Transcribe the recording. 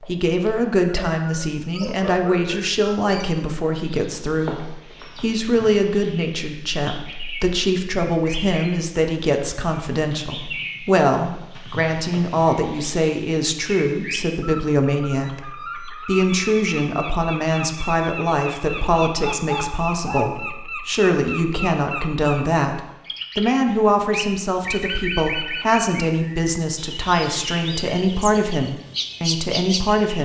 He gave her a good time this evening, and I wager she'll like him before he gets through. He's really a good-natured chap. The chief trouble with him is that he gets confidential." "Well, granting all that you say is true," said the bibliomaniac, "the intrusion upon a man's private life that politics makes possible, surely you cannot condone that. The man who offers himself to the people hasn't any business to tie a string to any part of him.